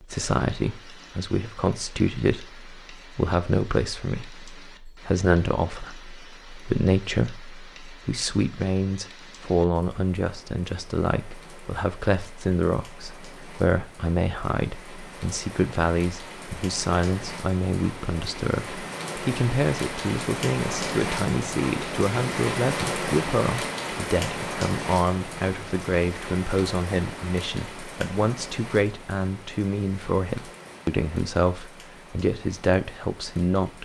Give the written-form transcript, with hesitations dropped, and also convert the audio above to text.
Society, as we have constituted it, will have no place for me, has none to offer, but nature, whose sweet rains fall on unjust and just alike, will have clefts in the rocks, where I may hide, in secret valleys, in whose silence I may weep undisturbed. He compares it to little things, to a tiny seed, to a handful of leaven, to a pearl. The dead have come armed out of the grave to impose on him a mission at once too great and too mean for him, including himself, and yet his doubt helps him not